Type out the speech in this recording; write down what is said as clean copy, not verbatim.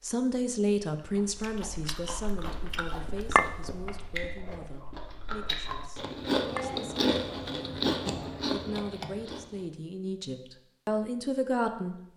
Some days later, Prince Ramesses was summoned before the face of his most worthy mother, Nikoshes, but now the greatest lady in Egypt. Fell into the garden